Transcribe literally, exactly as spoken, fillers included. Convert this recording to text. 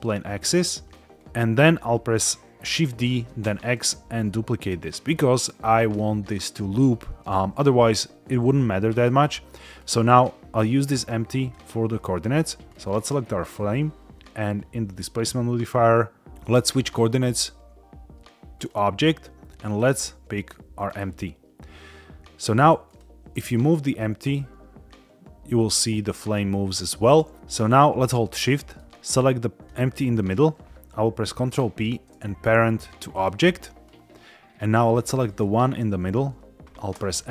plane axis, and then I'll press Shift D, then X, and duplicate this, because I want this to loop, um, otherwise it wouldn't matter that much. So now I'll use this empty for the coordinates. So let's select our flame, and in the displacement modifier, let's switch coordinates to object, and let's pick our empty. So now if you move the empty, you will see the flame moves as well. So now let's hold Shift, select the empty in the middle. I will press Control P and parent to object. And now let's select the one in the middle. I'll press